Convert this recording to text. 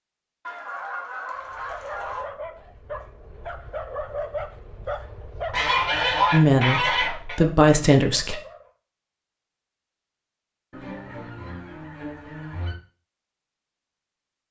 manner. The bystanders